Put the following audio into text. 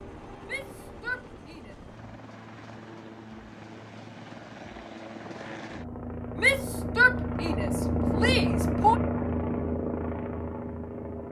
Mr. Penis. Mr. Penis, please point.